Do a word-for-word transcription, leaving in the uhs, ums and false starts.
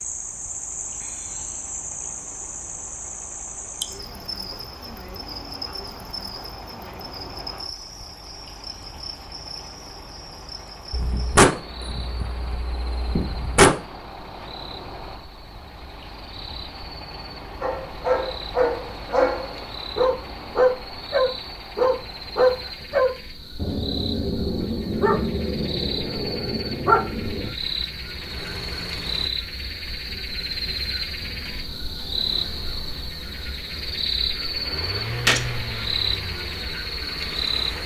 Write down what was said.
(no speech)